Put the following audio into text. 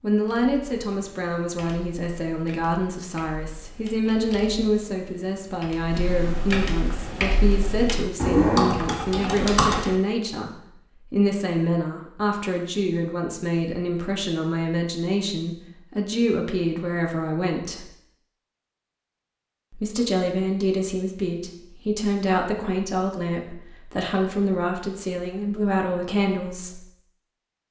When the learned Sir Thomas Browne was writing his essay on the Gardens of Cyrus, his imagination was so possessed by the idea of a quincunx that he is said to have seen a quincunx in every object in nature. In the same manner, after a Jew had once made an impression on my imagination, a Jew appeared wherever I went. Mr. Jellyband did as he was bid. He turned out the quaint old lamp that hung from the raftered ceiling and blew out all the candles.